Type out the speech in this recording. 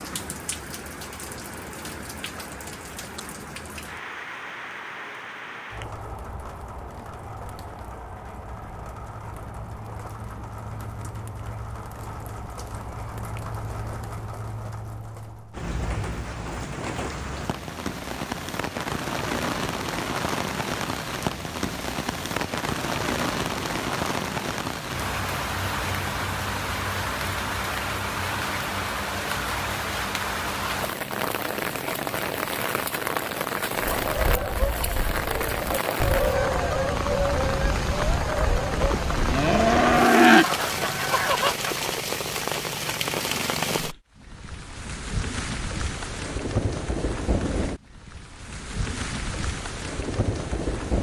(no speech)